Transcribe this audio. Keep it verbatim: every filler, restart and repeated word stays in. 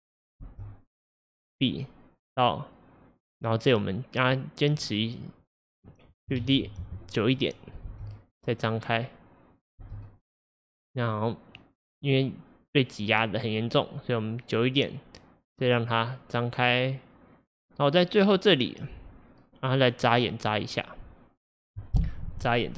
B 到，然后这我们让它坚持一，就离久一点，再张开。然后因为被挤压的很严重，所以我们久一点，再让它张开。然后在最后这里，让它来眨眼眨一下，眨眼。